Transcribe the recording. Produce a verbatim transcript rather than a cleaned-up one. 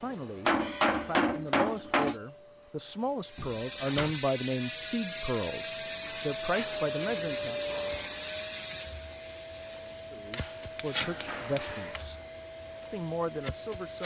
Finally, classed in the lowest order, the smallest pearls are known by the name seed pearls. They're priced by the measuring cup for church vestments. Nothing more than a silver